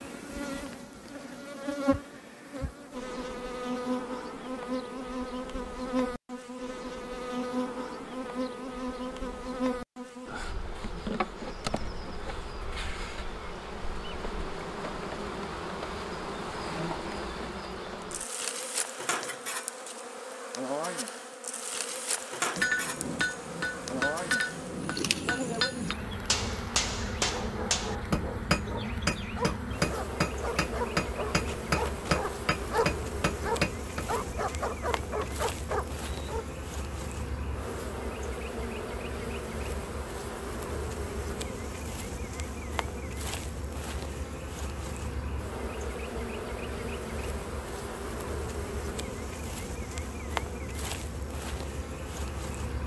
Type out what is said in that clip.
(no speech)